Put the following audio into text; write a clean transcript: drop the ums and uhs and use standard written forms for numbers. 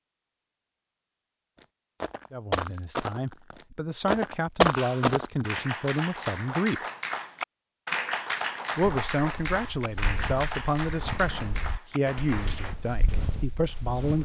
Devil went in his time, but the sight of Captain Blood in this condition filled him with sudden grief. Wolverstone congratulated himself upon the discretion he had used with Dyke. He pushed bottle and